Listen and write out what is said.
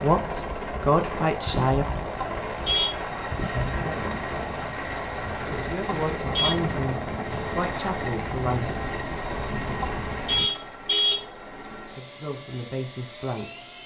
What? God fight shy of anything? If you ever want to find him, Whitechapel is the right result from the basis blank.